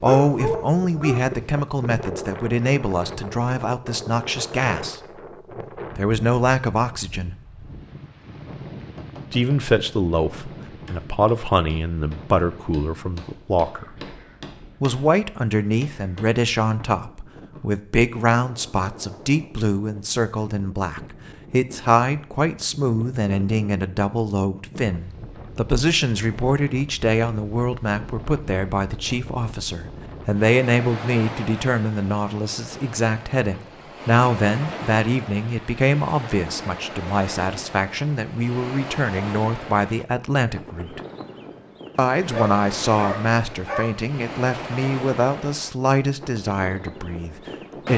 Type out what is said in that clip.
Oh, if only we had the chemical methods that would enable us to drive out this noxious gas. There was no lack of oxygen. Stephen fetched the loaf and a pot of honey and the butter cooler from the locker. Was white underneath and reddish on top, with big round spots of deep blue encircled in black, its hide quite smooth and ending in a double-lobed fin. The positions reported each day on the world map were put there by the chief officer, and they enabled me to determine the Nautilus's exact heading. Now then, that evening, it became obvious, much to my satisfaction, that we were returning north by the Atlantic route. Besides, when I saw Master fainting, it left me without the slightest desire to breathe.